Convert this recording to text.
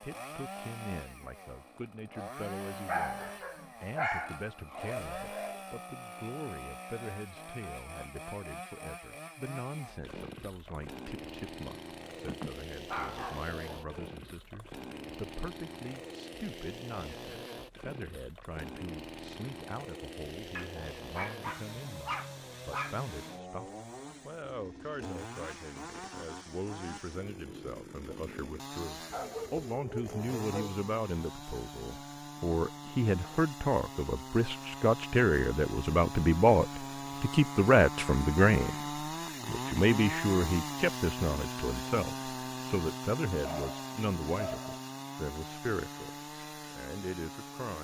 It took him in like a good-natured fellow as he was, and took the best of care of it. But the glory of Featherhead's tail had departed forever. The nonsense of fellows like Tip Chipmunk, said Featherhead to his admiring brothers and sisters. The perfectly stupid nonsense. Featherhead tried to slink out of the hole he had longed to come in by, but found it stopped. "Well, Cardinal," cried Henry, as Wolsey presented himself and the usher withdrew. Old Longtooth knew what he was about in the proposal, for he had heard talk of a brisk Scotch terrier that was about to be bought to keep the rats from the grain. But you may be sure he kept this knowledge to himself, so that Featherhead was none the wiser. That was spiritual, and it is a crime